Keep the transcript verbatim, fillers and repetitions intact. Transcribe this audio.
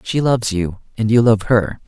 She loves you, and you love her.